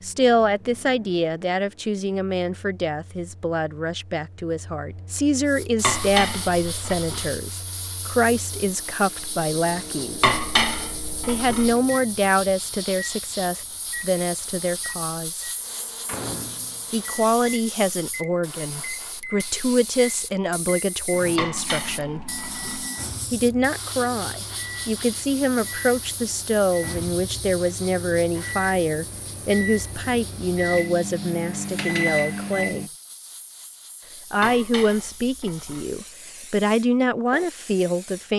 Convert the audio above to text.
Still, at this idea, that of choosing a man for death, his blood rushed back to his heart. Caesar is stabbed by the senators. Christ is cuffed by lackeys. They had no more doubt as to their success than as to their cause. Equality has an organ, gratuitous and obligatory instruction. He did not cry. You could see him approach the stove in which there was never any fire, and whose pipe, you know, was of mastic and yellow clay. I who am speaking to you, but I do not want to feel the